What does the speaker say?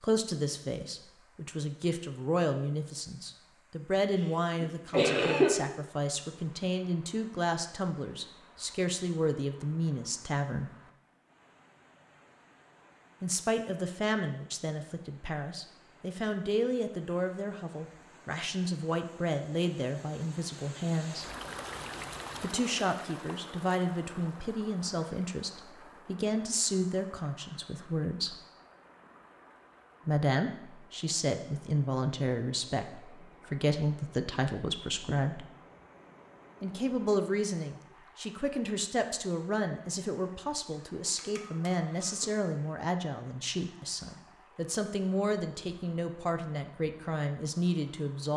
Close to this vase, which was a gift of royal munificence, the bread and wine of the consecrated sacrifice were contained in 2 glass tumblers, scarcely worthy of the meanest tavern. In spite of the famine which then afflicted Paris, they found daily at the door of their hovel rations of white bread laid there by invisible hands. The 2 shopkeepers, divided between pity and self-interest, began to soothe their conscience with words. "Madame," she said with involuntary respect, forgetting that the title was prescribed. Incapable of reasoning, she quickened her steps to a run as if it were possible to escape a man necessarily more agile than she, my son. That something more than taking no part in that great crime is needed to absolve